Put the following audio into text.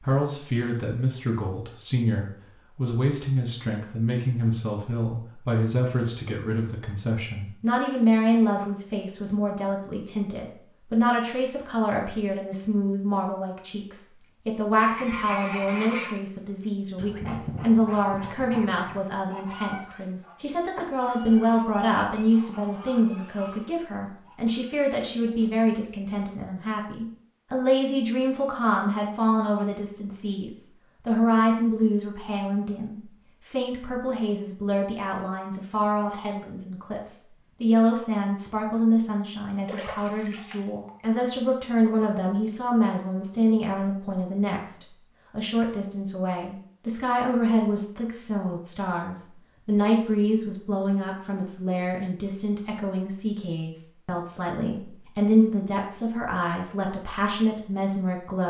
Charles feared that Mr. Gould, Sr., was wasting his strength and making himself ill by his efforts to get rid of the concession. Not even Marian Leslie's face was more delicately tinted, but not a trace of color appeared in the smooth, marble-like cheeks. Yet the waxen pallor bore no trace of disease or weakness, and the large, curving mouth was of an intense crimson. She said that the girl had been well brought up and used to better things than the Cove could give her, and she feared that she would be very discontented and unhappy. A lazy, dreamful calm had fallen over the distant seas. The horizon blues were pale and dim. Faint purple hazes blurred the outlines of far-off headlands and cliffs. The yellow sand sparkled in the sunshine as if powdered with jewel. As Esterbrook turned one of them, he saw Magdalen standing out on the point of the next, a short distance away. The sky overhead was thick sown with stars. The night breeze was blowing up from its lair in distant, echoing sea caves, felt slightly, and into the depths of her eyes leapt a passionate, mesmeric glow.